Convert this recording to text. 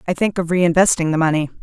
I think of reinvesting the money.